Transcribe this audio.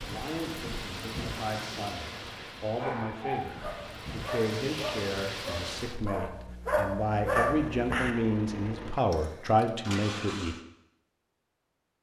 Lion signifies son, all but my favorite, who carried his share as a sick mate, and by every gentle means in his power tried to make her eat.